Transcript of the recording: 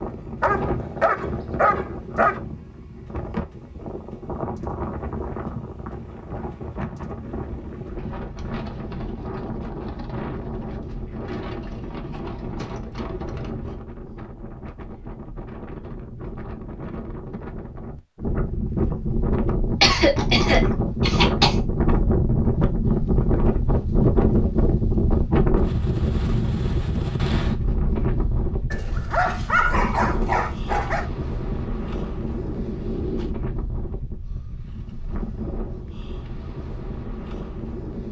(no speech)